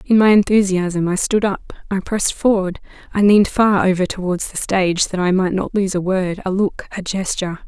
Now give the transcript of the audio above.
In my enthusiasm, I stood up, I pressed forward, I leaned far over towards the stage that I might not lose a word, a look, a gesture.